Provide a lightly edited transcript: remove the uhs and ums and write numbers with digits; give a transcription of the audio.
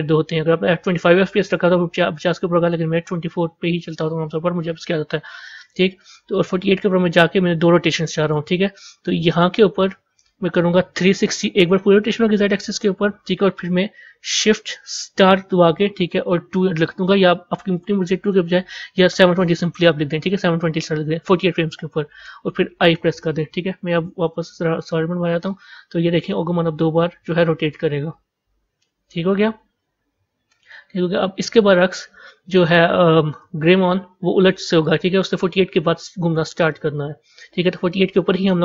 होते हैं। अगर आप 25 FPS रखा तो 50 के ऊपर होगा, लेकिन मैं 24 पे ही चलता हूँ आमतौर पर, मुझे अब क्या आता है, ठीक। तो और 48 के ऊपर मैं जाके मैंने 2 रोटेशन चाह रहा हूँ, ठीक है। तो यहाँ के ऊपर मैं करूँगा 360, एक बार पूरी रोटेशन होगी Z एक्सिस के ऊपर, ठीक है। और फिर मैं शिफ्ट स्टार दबा के, ठीक है, और 2 लिख दूंगा, या आपकी अपनी मुझे 2 के बजाय या 720 सिंपली आप लिख दें, ठीक है, 720 लिख दें 48 फ्रेम्स के ऊपर, और फिर आई प्रेस कर दें, ठीक है। मैं अब वापस सॉलिड में आ जाता हूँ, तो ये देखें ओगोमन अब 2 बार जो है रोटेट करेगा, ठीक हो गया, ठीक हो गया। अब इसके बरक्स जो है ग्रेमॉन वो उलट से होगा, ठीक है, उससे 48 के बाद घूमना स्टार्ट करना है, ठीक है। तो 48 के ऊपर ही हम